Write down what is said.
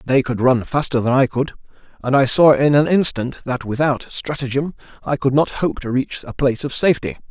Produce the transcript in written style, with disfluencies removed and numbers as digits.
They could run faster than I could, and I saw in an instant that without stratagem I could not hope to reach a place of safety.